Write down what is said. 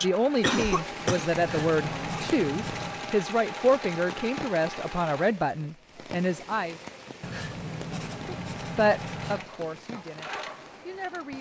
The only change was that at the word choose, his right forefinger came to rest upon a red button, and his eyes... But, of course, you didn't. You never read